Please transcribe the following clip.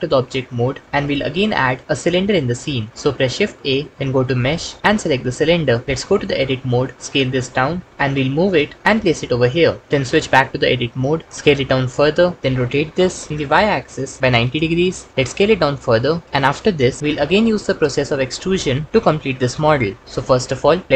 to the object mode and we'll again add a cylinder in the scene. So press Shift A, then go to Mesh and select the cylinder. Let's go to the edit mode, scale this down and we'll move it and place it over here. Then switch back to the edit mode, scale it down further, then rotate this in the y-axis by 90 degrees. Let's scale it down further, and after this we'll again use the process of extrusion to complete this model. So first of all,